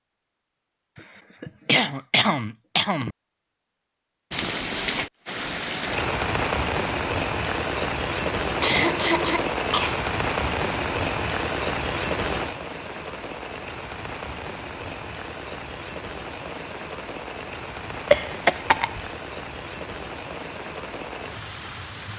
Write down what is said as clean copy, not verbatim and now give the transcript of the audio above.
(no speech)